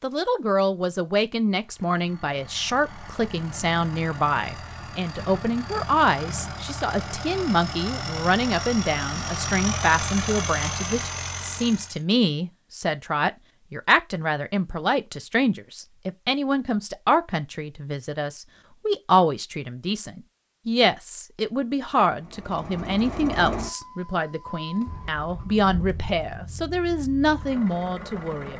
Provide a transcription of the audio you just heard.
The little girl was awakened next morning by a sharp clicking sound nearby, and opening her eyes, she saw a tin monkey running up and down a string fastened to a branch of the tree. "Seems to me," said Trot, "you're acting rather imperlite to strangers. If anyone comes to our country to visit us we always treat 'em decent." "Yes, it would be hard to call him anything else," replied the Queen. "Now beyond repair, so there is nothing more to worry about."